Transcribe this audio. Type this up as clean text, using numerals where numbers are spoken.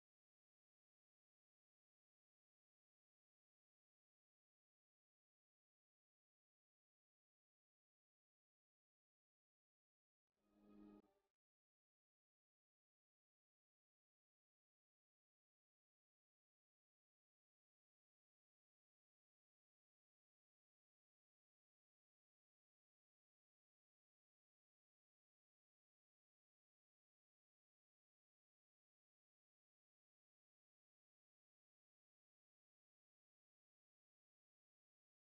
(no speech)